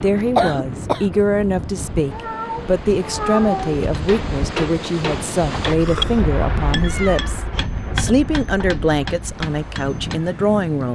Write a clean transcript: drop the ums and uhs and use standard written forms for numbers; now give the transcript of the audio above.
There he was, eager enough to speak, but the extremity of weakness to which he had sunk laid a finger upon his lips. Sleeping under blankets on a couch in the drawing room.